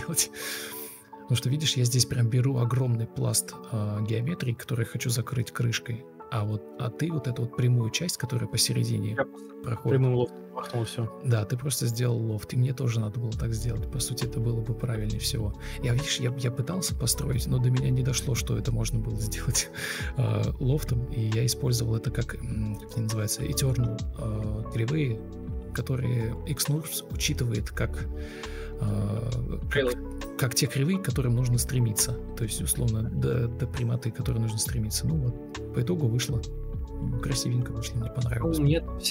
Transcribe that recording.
делать. Потому что, видишь, я здесь прям беру огромный пласт геометрии, который хочу закрыть крышкой. А ты вот эту вот прямую часть, которая посередине проходит. Прямым лофтом махнул все. Да, ты просто сделал лофт. И мне тоже надо было так сделать. По сути, это было бы правильнее всего. Я пытался построить, но до меня не дошло, что это можно было сделать лофтом. И я использовал это как они называются, Eternal кривые, которые Xnurps учитывает как те кривые, к которым нужно стремиться. То есть, условно, до прямоты, к которой нужно стремиться. Ну вот, по итогу вышло. Красивенько вышло, мне понравилось. Нет,